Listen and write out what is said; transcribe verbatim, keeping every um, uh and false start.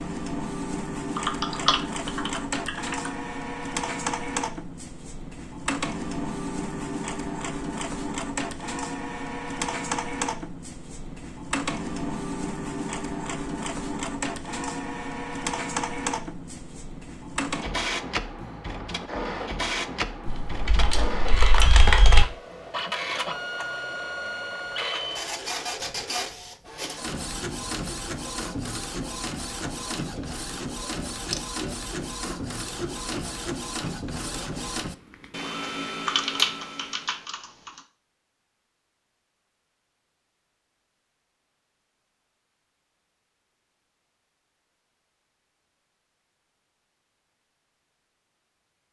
(no speech)